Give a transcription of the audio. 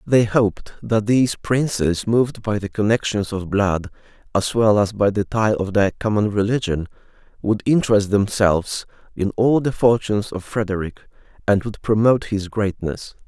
They hoped that these princes, moved by the connections of blood, as well as by the tie of their common religion, would interest themselves in all the fortunes of Frederick and would promote his greatness.